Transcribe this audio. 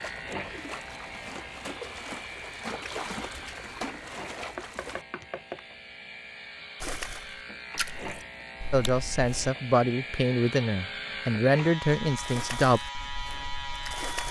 Jojo's sense of bodily pain within her, and rendered her instincts dull.